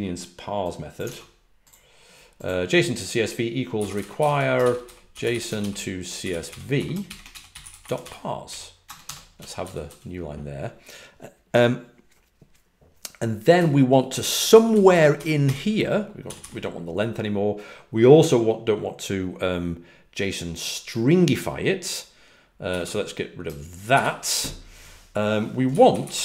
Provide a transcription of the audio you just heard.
parse method. JSON to CSV equals require JSON to CSV dot parse. Let's have the new line there. And then we want to somewhere in here, we don't want the length anymore. We also don't want to JSON stringify it. So let's get rid of that. We want